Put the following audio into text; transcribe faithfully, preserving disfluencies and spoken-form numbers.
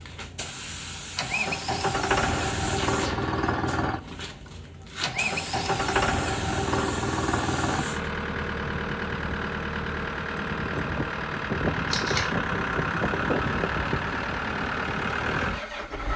(no speech)